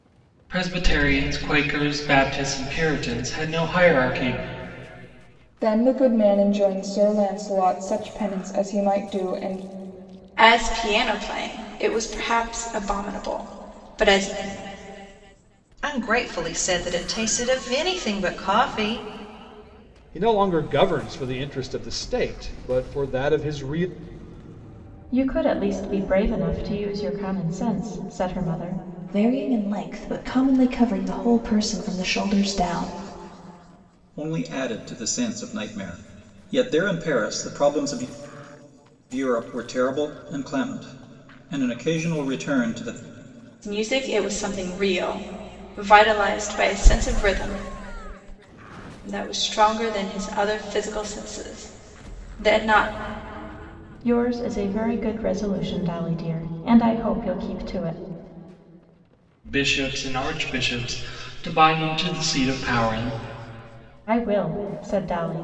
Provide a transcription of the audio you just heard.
Presbyterians, Quakers, Baptists, and Puritans had no hierarchy. Then the good man enjoined Sir Lancelot such penance as he might do, and as piano playing, it was perhaps abominable, but as ungratefully said that it tasted of anything but coffee. He no longer governs for the interest of the state, but for that of his real... You could at least be brave enough to use your common sense, said her mother. Varying in length, but commonly covering the whole person from the shoulders down. Only added to the sense of nightmare. Yet there in Paris, the problems of Europe were terrible and clement, and an occasional return to the music. It was something real, vitalized by a sense of rhythm that was stronger than his other physical senses. That not... Yours is a very good resolution, Dolly dear, and I hope you'll keep to it. Bishops and archbishops, to bind them to the seat of power. I will, said Dolly.